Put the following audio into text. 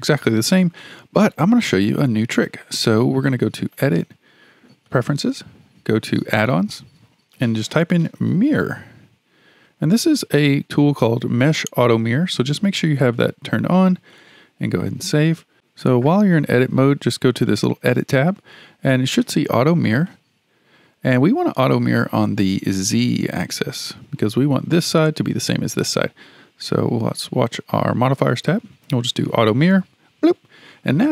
exactly the same, but I'm going to show you a new trick. So we're going to go to Edit, Preferences, go to Add-ons, and just type in Mirror. And this is a tool called Mesh Auto Mirror. So just make sure you have that turned on and go ahead and save. So while you're in edit mode, just go to this little edit tab and it should see auto mirror. And we want to auto mirror on the Z axis because we want this side to be the same as this side. So let's watch our modifiers tab. We'll just do auto mirror. Bloop. And now